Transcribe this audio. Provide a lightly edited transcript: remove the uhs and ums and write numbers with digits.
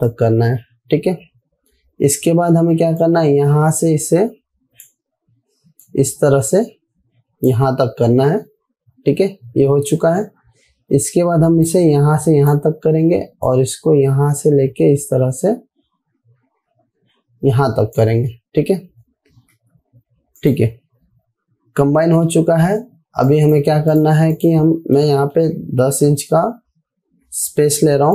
तक करना है, ठीक है। इसके बाद हमें क्या करना है, यहाँ से इसे इस तरह से यहाँ तक करना है, ठीक है। ये हो चुका है। इसके बाद हम इसे यहाँ से यहाँ तक करेंगे और इसको यहाँ से लेके इस तरह से यहाँ तक करेंगे, ठीक है, ठीक है। कंबाइन हो चुका है। अभी हमें क्या करना है कि मैं यहाँ पे 10 इंच का स्पेस ले रहा हूँ।